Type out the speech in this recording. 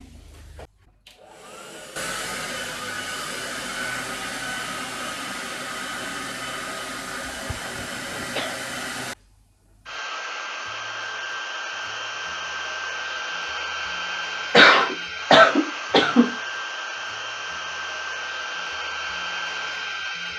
(no speech)